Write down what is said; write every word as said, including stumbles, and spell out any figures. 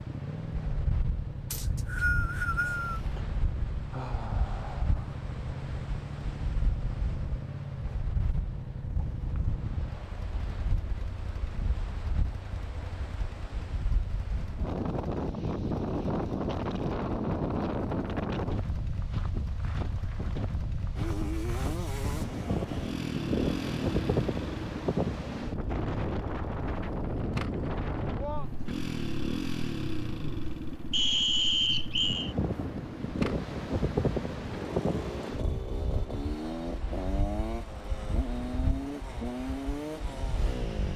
(no speech)